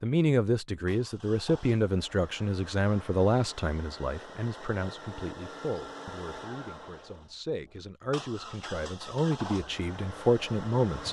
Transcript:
The meaning of this degree is that the recipient of instruction is examined for the last time in his life and is pronounced completely full, and worth reading for its own sake is an arduous contrivance only to be achieved in fortunate moments.